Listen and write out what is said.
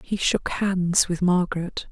He shook hands with Margaret.